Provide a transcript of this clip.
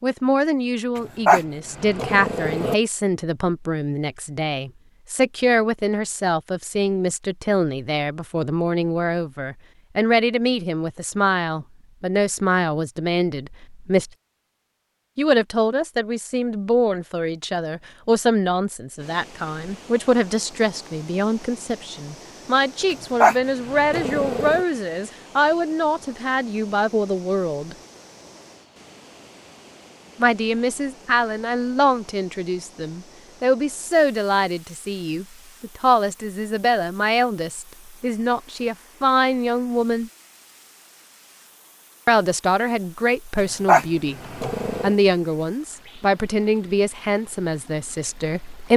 With more than usual eagerness did Catherine hasten to the pump room the next day, secure within herself of seeing Mr. Tilney there before the morning were over, and ready to meet him with a smile. But no smile was demanded. You would have told us that we seemed born for each other, or some nonsense of that kind, which would have distressed me beyond conception. My cheeks would have been as red as your roses. I would not have had you by for the world. My dear Mrs. Allen, I long to introduce them. They will be so delighted to see you. The tallest is Isabella, my eldest. Is not she a fine young woman? Our eldest daughter had great personal beauty, and the younger ones, by pretending to be as handsome as their sister,